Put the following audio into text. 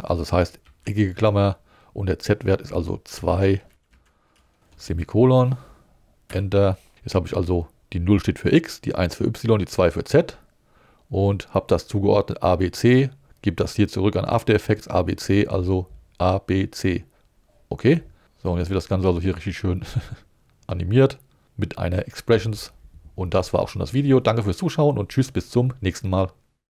Also das heißt, eckige Klammer und der Z-Wert ist also 2 Semikolon, Enter. Jetzt habe ich also, die 0 steht für X, die 1 für Y, die 2 für Z und habe das zugeordnet ABC, gebe das hier zurück an After Effects, ABC, also ABC. Okay? So, und jetzt wird das Ganze also hier richtig schön animiert mit einer Expressions. Und das war auch schon das Video. Danke fürs Zuschauen und tschüss, bis zum nächsten Mal.